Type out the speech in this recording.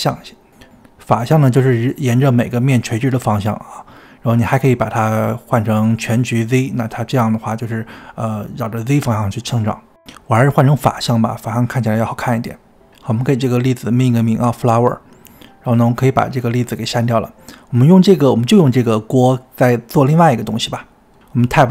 象限。法象呢，就是沿着每个面垂直的方向啊。然后你还可以把它换成全局 z， 那它这样的话就是绕着 z 方向去成长。我还是换成法象吧，法象看起来要好看一点。好，我们给这个例子命一个名啊 flower， 然后呢，我们可以把这个例子给删掉了。我们就用这个锅再做另外一个东西吧。我们 tab